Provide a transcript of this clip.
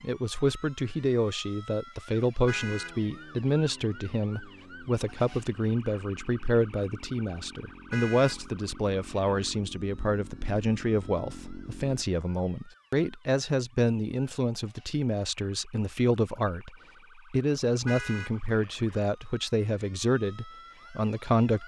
It was whispered to Hideyoshi that the fatal potion was to be administered to him with a cup of the green beverage prepared by the tea master. In the West, the display of flowers seems to be a part of the pageantry of wealth, the fancy of a moment. Great as has been the influence of the tea masters in the field of art, it is as nothing compared to that which they have exerted on the conduct